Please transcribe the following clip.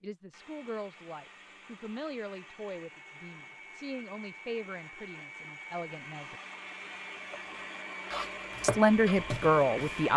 It is the schoolgirl's delight, who familiarly toy with its demon, seeing only favor and prettiness in its elegant measure. Slender-hipped girl with the